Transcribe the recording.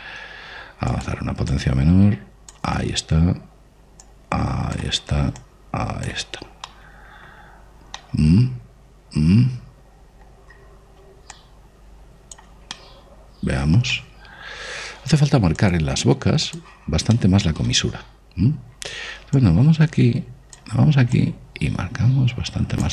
Vamos a dar una potencia menor. Ahí está. Ahí está. Ahí está. Veamos. Hace falta marcar en las bocas bastante más la comisura. Bueno, vamos aquí y marcamos bastante más